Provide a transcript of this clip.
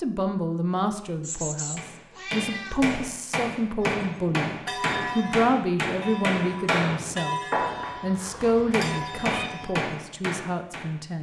Mr. Bumble, the master of the poorhouse, was a pompous, self-important bully who browbeat everyone weaker than himself and scolded and cuffed the paupers to his heart's content.